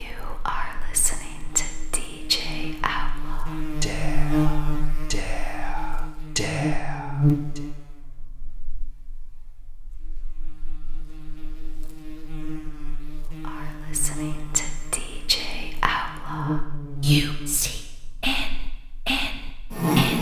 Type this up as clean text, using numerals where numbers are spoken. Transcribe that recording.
You are listening to DJ Outlaw. Dare. Are listening to DJ Outlaw. You see.